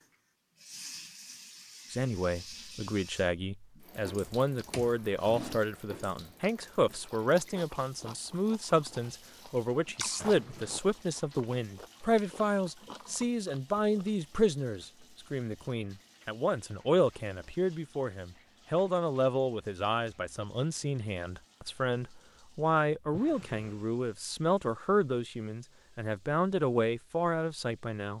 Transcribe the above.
Anyway, agreed Shaggy, as with one accord they all started for the fountain. Hank's hoofs were resting upon some smooth substance over which he slid with the swiftness of the wind. "Private Files, seize and bind these prisoners!" screamed the Queen. At once an oil can appeared before him, held on a level with his eyes by some unseen hand. His friend, "Why, a real kangaroo would have smelt or heard those humans and have bounded away far out of sight by now."